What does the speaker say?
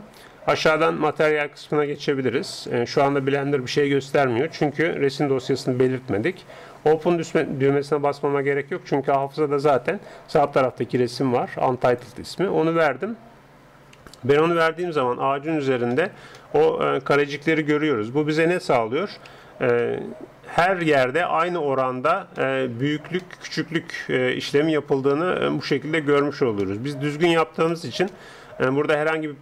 Aşağıdan materyal kısmına geçebiliriz. Şu anda Blender bir şey göstermiyor. Çünkü resim dosyasını belirtmedik. Open düğmesine basmama gerek yok. Çünkü hafızada zaten sağ taraftaki resim var. Untitled ismi. Onu verdim. Ben onu verdiğim zaman ağacın üzerinde o karecikleri görüyoruz. Bu bize ne sağlıyor? Her yerde aynı oranda büyüklük, küçüklük işlemi yapıldığını bu şekilde görmüş oluyoruz. Biz düzgün yaptığımız için burada herhangi bir